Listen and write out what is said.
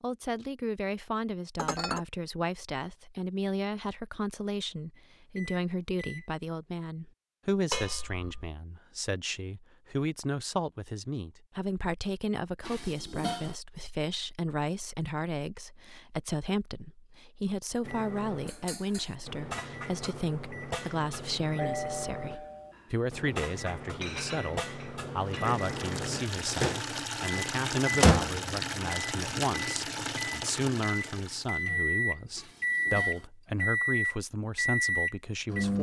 Old Sedley grew very fond of his daughter after his wife's death, and Amelia had her consolation in doing her duty by the old man. "Who is this strange man," said she, "who eats no salt with his meat?" Having partaken of a copious breakfast with fish and rice and hard eggs at Southampton, he had so far rallied at Winchester as to think a glass of sherry necessary. 2 or 3 days after he was settled, Ali Baba came to see his son, and the captain of the robbers recognized him at once, and soon learned from his son who he was. Doubled, and her grief was the more sensible because she was